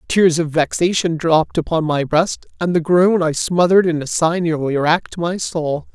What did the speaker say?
Tears of vexation dropped upon my breast, and the groan I smothered in a sigh nearly racked my soul.